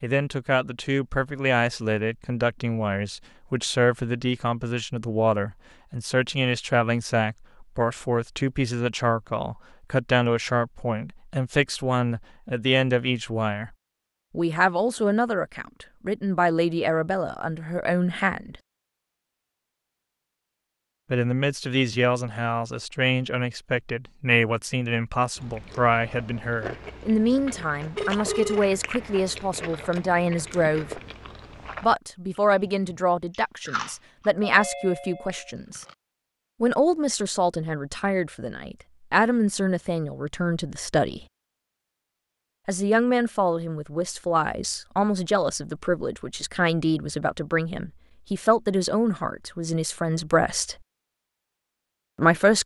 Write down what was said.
He then took out the two perfectly isolated conducting wires which served for the decomposition of the water, and searching in his traveling sack, brought forth 2 pieces of charcoal, cut down to a sharp point, and fixed one at the end of each wire. We have also another account, written by Lady Arabella under her own hand. But in the midst of these yells and howls, a strange, unexpected, nay, what seemed an impossible cry had been heard. In the meantime, I must get away as quickly as possible from Diana's Grove. But, before I begin to draw deductions, let me ask you a few questions. When old Mr. Salton had retired for the night, Adam and Sir Nathaniel returned to the study. As the young man followed him with wistful eyes, almost jealous of the privilege which his kind deed was about to bring him, he felt that his own heart was in his friend's breast. My first